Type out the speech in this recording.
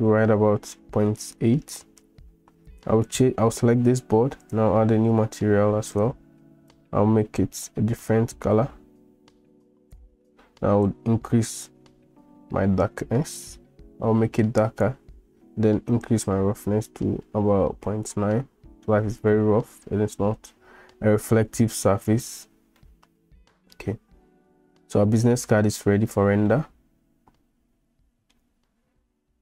right about 0.8. I'll select this board. Now add a new material as well. I'll make it a different color. I'll increase my darkness. I'll make it darker, then increase my roughness to about 0.9. So that is very rough and it's not a reflective surface. Okay, so our business card is ready for render.